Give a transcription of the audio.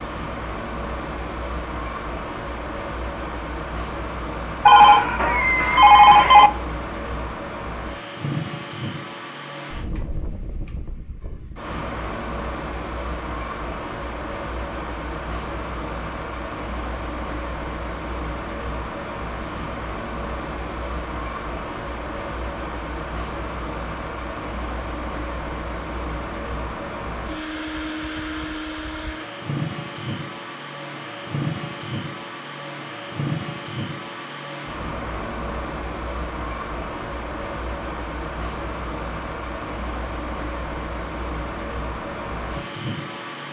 (no speech)